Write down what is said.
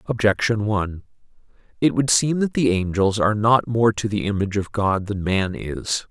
Objection 1. It would seem that the angels are not more to the image of God than man is.